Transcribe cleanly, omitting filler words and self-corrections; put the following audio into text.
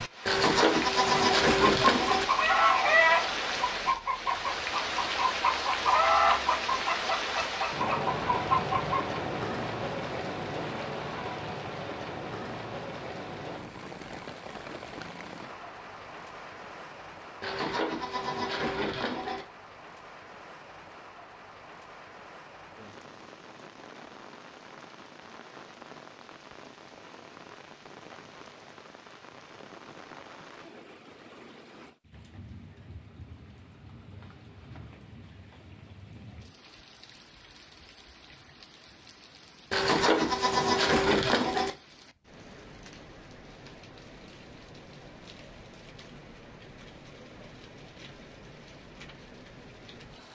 (no speech)